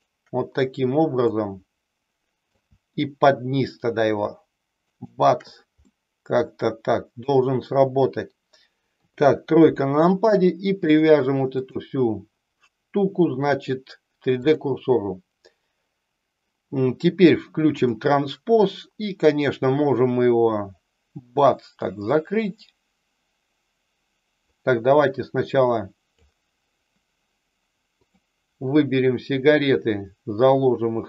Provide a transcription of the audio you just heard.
Вот таким образом. И под низ тогда его. Бац. Как-то так. Должен сработать. Так, тройка на нампаде. И привяжем вот эту всю штуку, значит, к 3D курсору. Теперь включим транспоз. И, конечно, можем мы его бац так закрыть. Так, давайте сначала выберем сигареты, заложим их